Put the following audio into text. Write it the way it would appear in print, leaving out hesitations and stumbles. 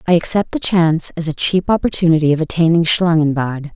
I accept the chance as a cheap opportunity of attaining Schlangenbad.